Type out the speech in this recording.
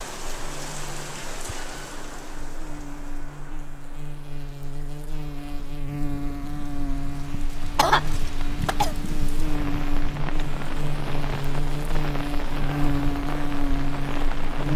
(no speech)